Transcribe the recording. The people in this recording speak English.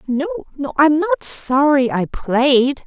No, I'm not sorry I played.